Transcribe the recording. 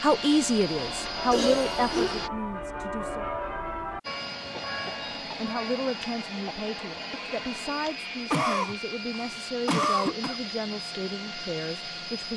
How easy it is, how little effort it needs to do so, and how little attention we pay to it. That besides these changes, it would be necessary to go into the general state of affairs, which